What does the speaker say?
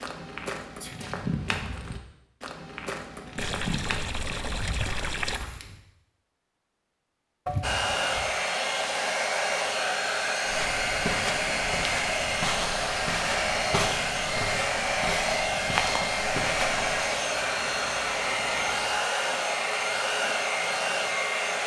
(no speech)